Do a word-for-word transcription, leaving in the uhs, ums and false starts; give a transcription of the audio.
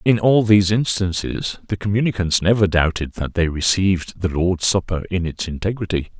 In all these instances, the communicants never doubted that they received the Lord's Supper in its integrity.